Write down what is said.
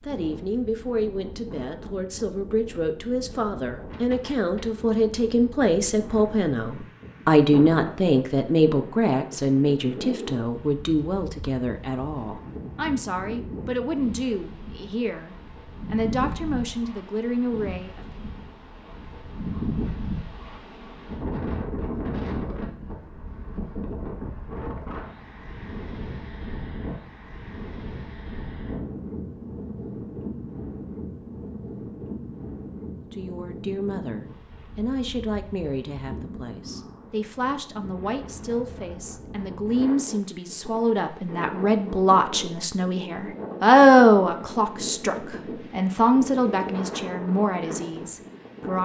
That evening before he went to bed Lord Silverbridge wrote to his father an account of what had taken place at Polpenno. "I do not think that Mabel Grex and Major Tifto would do well together at all." "I'm sorry, but it wouldn't do here," and the doctor motioned to the glittering array of to your dear mother, and I should like Mary to have the place. They flashed on the white still face, and the gleams seemed to be swallowed up in that red blotch in the snowy hair. Oh! A clock struck, and Thong settled back in his chair more at his ease.